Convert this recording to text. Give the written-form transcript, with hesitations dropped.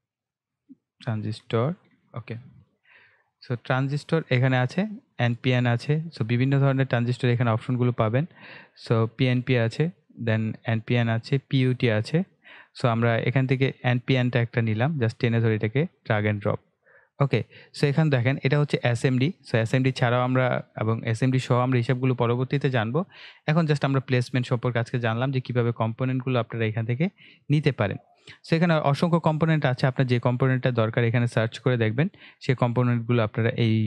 Transistor. ওকে, so transistor এখানে আছে, NPN আছে। সো বিভিন্ন ধরনের ট্রানজিস্টর এখানে অপশনগুলো পাবেন। সো পিএনপি আছে, দেন এনপিএন আছে, পিইউটি আছে। সো আমরা এখান থেকে এনপিএনটা একটা নিলাম, জাস্ট টেনে ধরে এটাকে drug and drop. Okay, so এখানে দেখেন এটা হচ্ছে এসএমডি। সো এসএমডি ছাড়াও আমরা এবং এসএমডি সহ আমরা হিসাবগুলো পরবর্তীতে জানবো। এখন জাস্ট আমরা প্লেসমেন্ট সম্পর্কে আজকে জানলাম যে কীভাবে কম্পোনেন্টগুলো আপনারা এখান থেকে নিতে পারেন। সো এখানে অসংখ্য কম্পোনেন্ট আছে, আপনার যে কম্পোনেন্টটা দরকার এখানে সার্চ করে দেখবেন, সেই কম্পোনেন্টগুলো আপনারা এই